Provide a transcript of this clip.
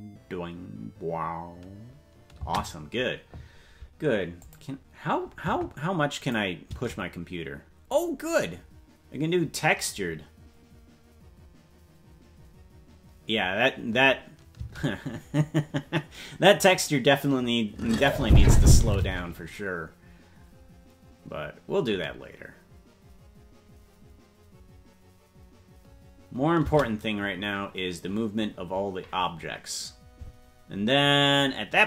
Doing. Wow. Awesome. Good. Good. How much can I push my computer? Oh, good. I can do textured. Yeah, that that texture definitely needs to slow down for sure. But we'll do that later. More important thing right now is the movement of all the objects. And then at that